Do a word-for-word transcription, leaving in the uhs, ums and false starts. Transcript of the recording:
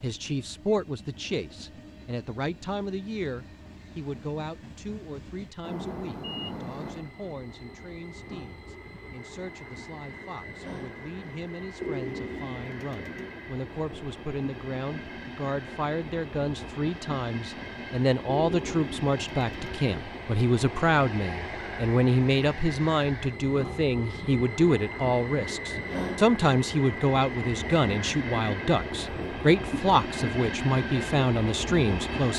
His chief sport was the chase, and at the right time of the year, he would go out two or three times a week with dogs and horns and trained steeds in search of the sly fox who would lead him and his friends a fine run. When the corpse was put in the ground, the guard fired their guns three times, and then all the troops marched back to camp. But he was a proud man, and when he made up his mind to do a thing, he would do it at all risks. Sometimes he would go out with his gun and shoot wild ducks, great flocks of which might be found on the streams close